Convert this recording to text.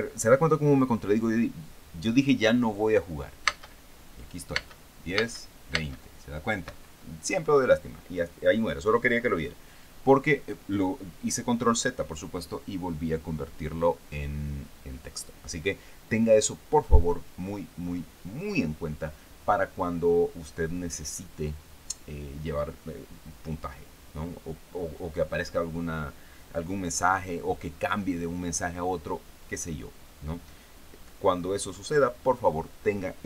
¿Se da cuenta cómo me contradigo? Yo dije ya no voy a jugar. Y aquí estoy. 10, 20. ¿Se da cuenta? Siempre doy lástima. Y ahí muere. Solo quería que lo viera. Porque lo hice control Z, por supuesto, y volví a convertirlo en texto. Así que tenga eso, por favor, muy en cuenta para cuando usted necesite llevar puntaje, ¿no? O que aparezca algún mensaje, o que cambie de un mensaje a otro, qué sé yo, ¿no? Cuando eso suceda, por favor, tenga